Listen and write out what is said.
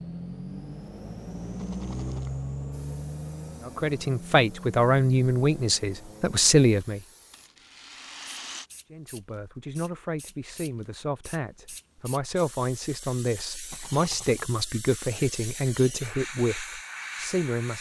Not crediting fate with our own human weaknesses. That was silly of me. Gentle birth, which is not afraid to be seen with a soft hat. For myself, I insist on this. My stick must be good for hitting and good to hit with. Scenery must